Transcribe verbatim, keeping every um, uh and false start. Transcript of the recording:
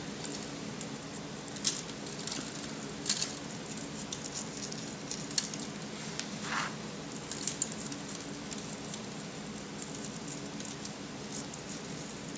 (no speech)